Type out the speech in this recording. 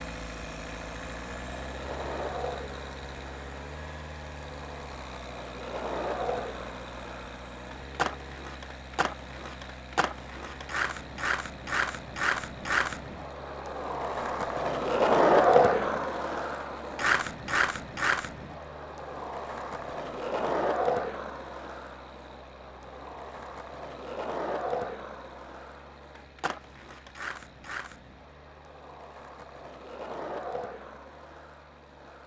(no speech)